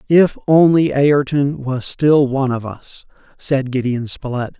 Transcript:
"If only Ayrton was still one of us," said Gideon Spilett.